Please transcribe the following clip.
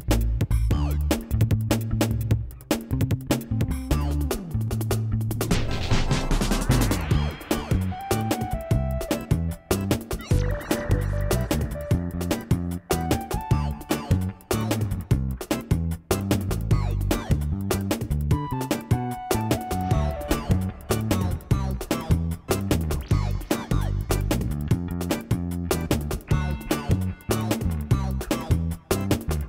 (no speech)